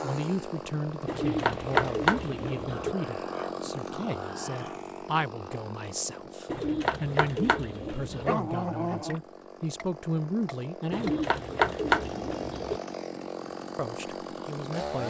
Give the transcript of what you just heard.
When the youth returned to the king and told how rudely he had been treated, Sir Kay said, "I will go myself." And when he greeted Perceval and got no answer, he spoke to him rudely and angrily. He was met by